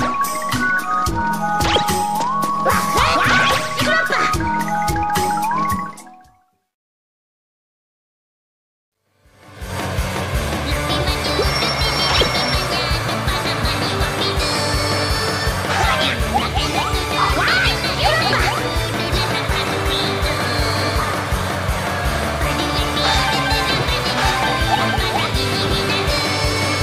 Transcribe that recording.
(no speech)